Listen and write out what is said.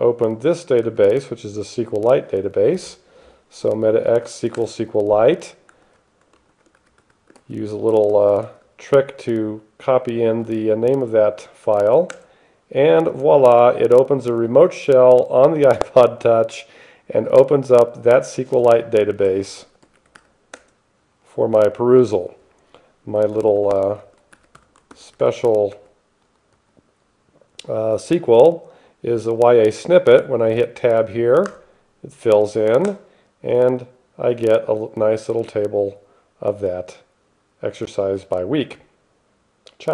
open this database, which is the SQLite database. So metax SQLite. Use a little trick to copy in the name of that file. And voila, it opens a remote shell on the iPod Touch and opens up that SQLite database for my perusal. My little special SQL is a YA snippet. When I hit tab here, it fills in, and I get a nice little table of that exercise by week.